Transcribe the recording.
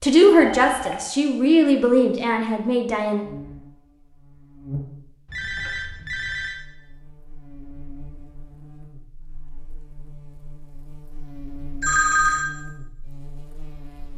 To do her justice, she really believed Anne had made Diana.